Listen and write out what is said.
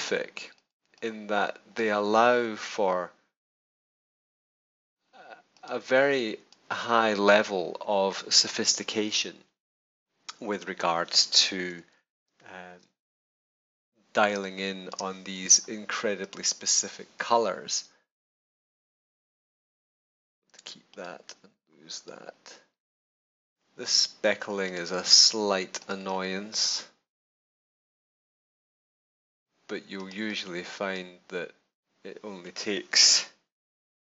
specific in that they allow for a very high level of sophistication with regards to dialing in on these incredibly specific colors. Keep that and lose that. The speckling is a slight annoyance, but you'll usually find that it only takes